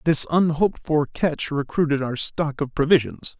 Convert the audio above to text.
This unhoped-for catch recruited our stock of provisions.